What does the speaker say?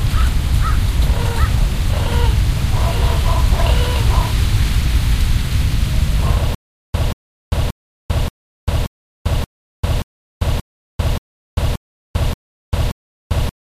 (no speech)